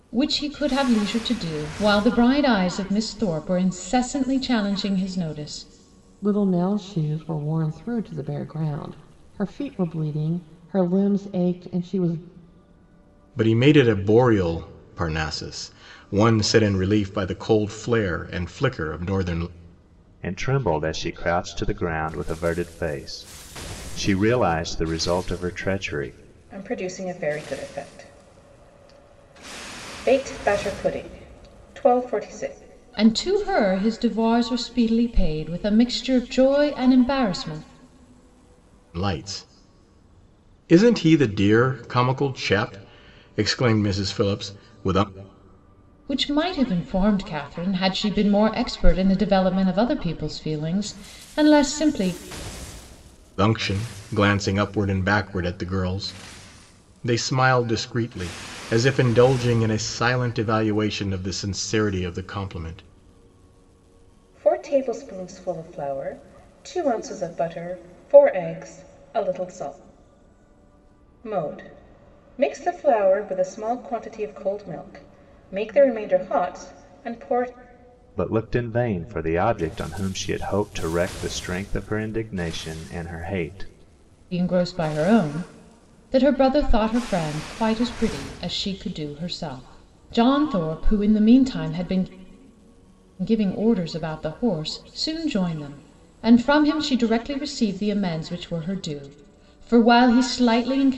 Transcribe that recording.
which he could have leisure to do, while the bright eyes of Miss Thorpe were incessantly challenging his notice. Little Nell's shoes were worn through to the bare ground. Her feet were bleeding, her limbs ached, and she was... But he made it a boreal Parnassus, one set in relief by the cold flare and flicker of northern... and trembled as she crouched to the ground with averted face. She realized the result of her treachery. I'm producing a very good effect. Baked batter pudding, 12.46. And to her his devoirs were speedily paid, with a mixture of joy and embarrassment. Lights. Isn't he the dear, comical chap? Exclaimed Mrs. Phillips, with a... which might have informed Catherine had she been more expert in the development of other people's feelings, and less simply... unction, glancing upward and backward at the girls. They smiled discreetly, as if indulging in a silent evaluation of the sincerity of the compliment. 4 tablespoonsful of flour, 2 ounces of butter, 4 eggs, a little salt. Mode. Mix the flour with a small quantity of cold milk. Make the remainder hot, and pour it... But looked in vain for the object on whom she had hoped to wreak the strength of her indignation and her hate. Engrossed by her own, that her brother thought her friend quite as pretty as she could do herself. John Thorpe, who in the meantime had been giving orders about the horse, soon joined them, and from him she directly received the amends which were her due, for while he slightly